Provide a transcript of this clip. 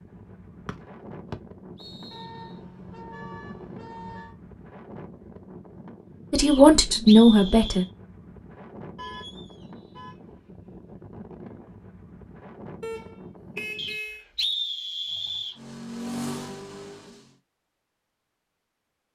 That he wanted to know her better.